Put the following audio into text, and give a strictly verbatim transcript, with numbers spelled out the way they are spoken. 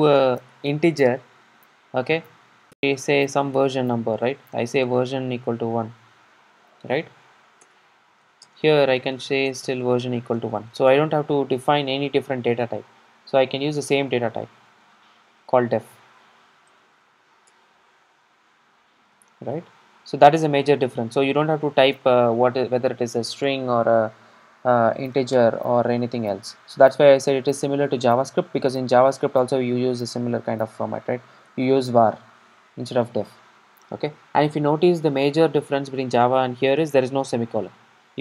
uh, integer, okay, we say some version number, right? I say version equal to one, right? Here I can say still version equal to one, so I don't have to define any different data type, so I can use the same data type called def, right? So that is a major difference. So you don't have to type uh, what is, whether it is a string or a uh, integer or anything else. So that's why I said it is similar to JavaScript, because in JavaScript also you use a similar kind of format, right? You use var instead of def, okay? And if you notice, the major difference between Java and here is there is no semicolon.